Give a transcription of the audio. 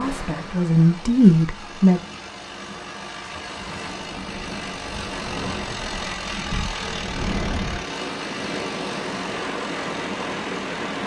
prospect was indeed